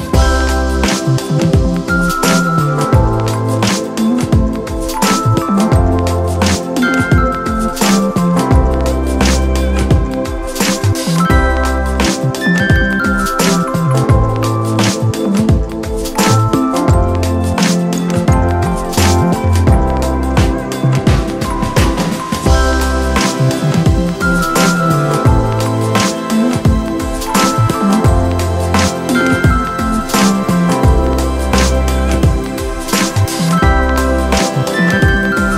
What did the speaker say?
(no speech)